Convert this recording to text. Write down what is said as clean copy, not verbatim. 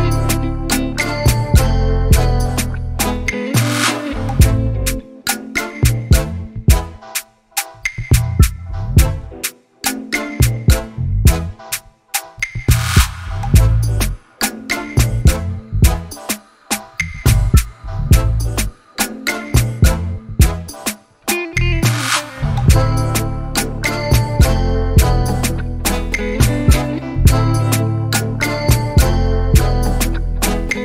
(no speech)